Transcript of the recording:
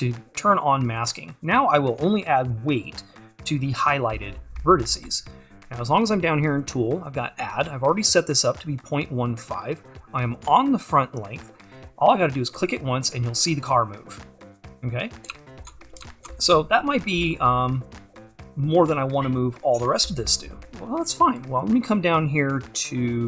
to turn on masking. Now I will only add weight to the highlighted vertices. Now, as long as I'm down here in Tool, I've got Add. I've already set this up to be 0.15. I am on the front length. All I got to do is click it once and you'll see the car move. Okay? So that might be more than I want to move all the rest of this to. Well, that's fine. Well, let me come down here to